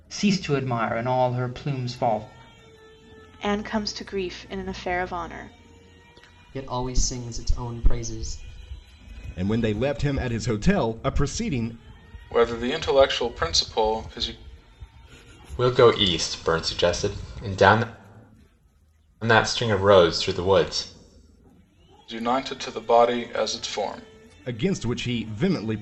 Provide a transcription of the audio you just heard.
cease to admire, and all her plumes fall. Anne comes to grief in an affair of honor. It always sings its own praises. And when they left him at his hotel, a proceeding... Whether the intellectual principle... We'll go east, Burns suggested, and down that string of roads through the woods. United to the body as its form. Against which he vehemently